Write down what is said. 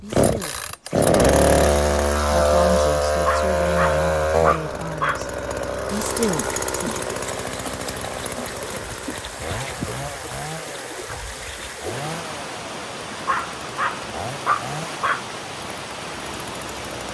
Be still. Alfonso stood surveying the wall with folded arms. Be still, said Jack.